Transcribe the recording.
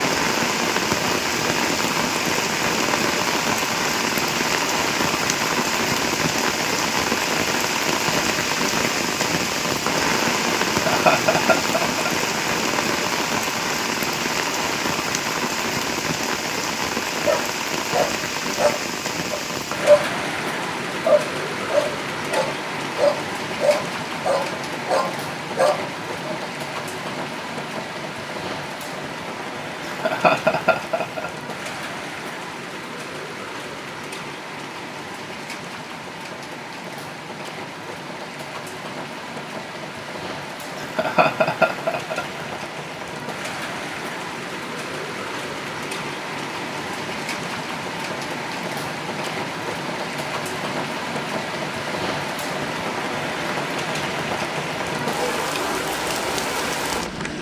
(no speech)